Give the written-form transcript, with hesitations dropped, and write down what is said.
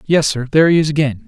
Yes, sir, there he is again.